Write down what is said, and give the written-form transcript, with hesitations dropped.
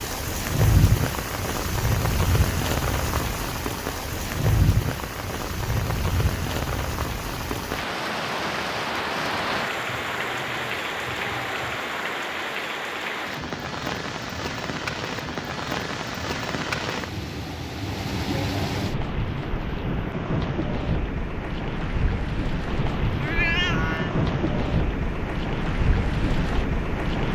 (no speech)